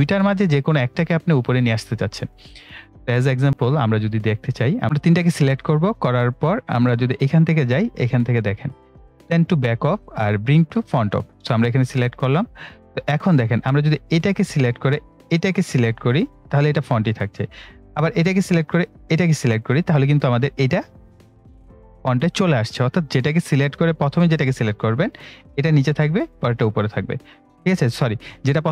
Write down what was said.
দুইটার মাঝে যে কোনো একটাকে আপনি উপরে নিয়ে আসতে চাচ্ছেন। অ্যাজ এক্সাম্পল আমরা যদি দেখতে চাই, আমরা তিনটাকে সিলেক্ট করব, করার পর আমরা যদি এখান থেকে যাই, এখান থেকে দেখেন send to back of R bring to front of. So আমরা এখানে সিলেক্ট করলাম। তো এখন দেখেন আমরা যদি এটাকে সিলেক্ট করে এটাকে সিলেক্ট করি তাহলে এটা ফন্টই থাকছে, আবার এটাকে সিলেক্ট করে এটাকে সিলেক্ট করি তাহলে কিন্তু আমাদের এটা ফন্টে চলে আসছে। অর্থাৎ যেটাকে সিলেক্ট করে প্রথমে যেটাকে সিলেক্ট করবেন এটা নিচে থাকবে, পরেরটা উপরে থাকবে। ঠিক আছে, সরি, যেটা